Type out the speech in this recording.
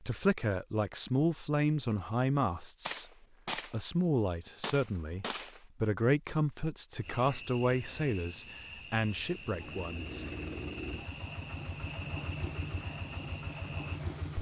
to flicker like small flames on high masts. A small light, certainly, but a great comfort to cast-away sailors and shipwrecked ones.